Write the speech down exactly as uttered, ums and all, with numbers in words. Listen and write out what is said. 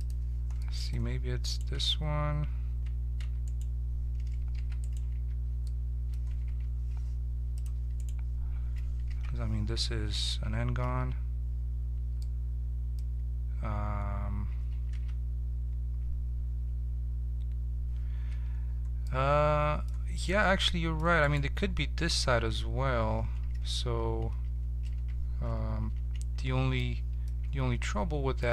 Let's see, maybe it's this one. I mean, this is an n-gon. Um, uh, yeah, actually, you're right. I mean, it could be this side as well. So, um, the only the only trouble with that